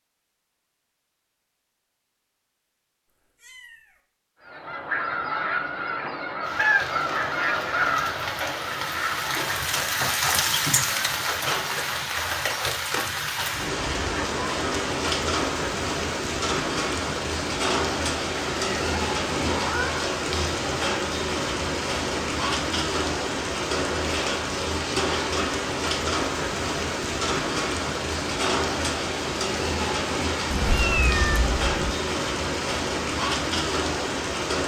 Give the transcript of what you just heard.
(no speech)